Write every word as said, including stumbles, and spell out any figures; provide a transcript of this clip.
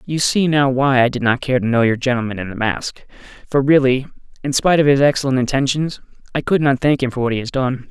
You see now why I did not care to know your gentleman in the mask, for really, in spite of his excellent intentions, I could not thank him for what he has done.